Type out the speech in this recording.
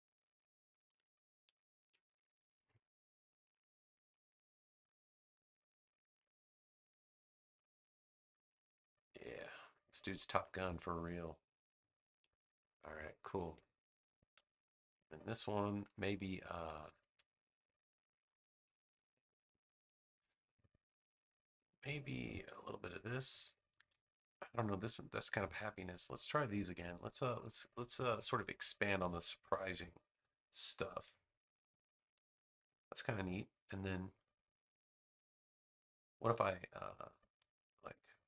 Yeah, this dude's Top Gun for real. All right, cool. And this one, maybe, maybe a little bit of this. I don't know, that's kind of happiness. Let's try these again. Let's sort of expand on the surprising stuff. That's kind of neat. And then what if I like